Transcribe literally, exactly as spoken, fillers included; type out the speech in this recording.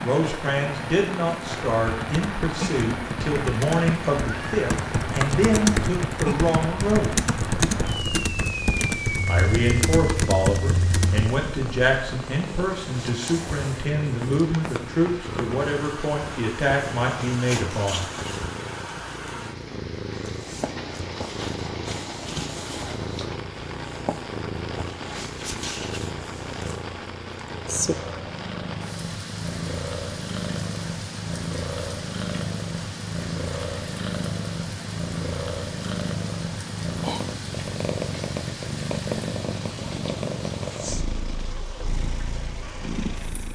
Rosecrans did not start in pursuit till the morning of the fifth, and then took the wrong road. I reinforced Bolivar and went to Jackson in person to superintend the movement of troops to whatever point the attack might be made upon.